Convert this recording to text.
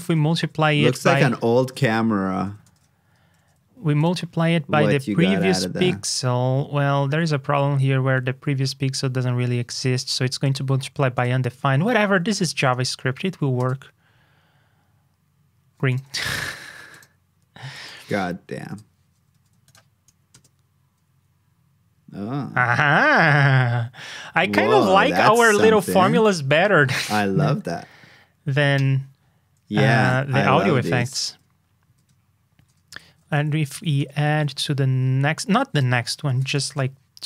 if we multiply it looks like an old camera. We multiply it by the previous pixel. Well, there is a problem here where the previous pixel doesn't really exist, so it's going to multiply by undefined. Whatever, this is JavaScript, it will work. Green. God damn. Oh. Aha! I kind of like our little formulas better. I love that. Than the audio effects. And if we add to the next, not the next one, just like